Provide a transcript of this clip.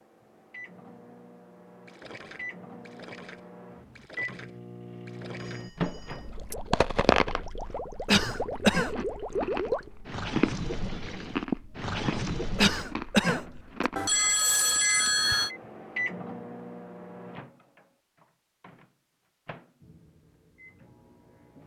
(no speech)